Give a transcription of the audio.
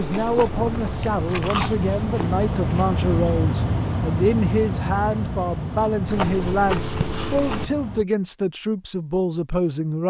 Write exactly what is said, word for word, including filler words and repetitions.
Now upon the saddle once again the Knight of Monterose, and in his hand, while balancing his lance full tilt against the troops of bulls opposing the